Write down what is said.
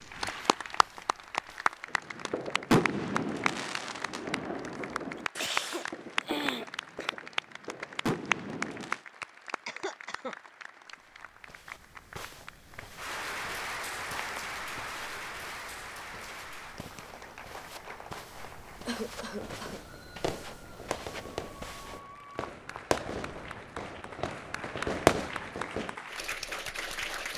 (no speech)